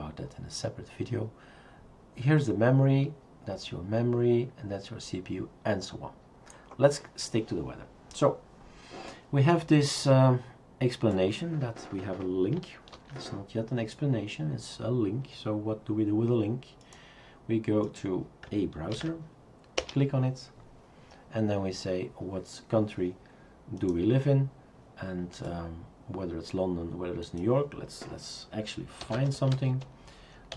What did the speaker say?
about that in a separate video. Here's the memory, that's your memory, and that's your CPU, and so on. Let's stick to the weather. So we have this explanation that we have a link. It's not yet an explanation, it's a link. So what do we do with a link? We go to a browser, click on it, and then we say what country do we live in, and whether it's London, whether it's New York. Let's actually find something.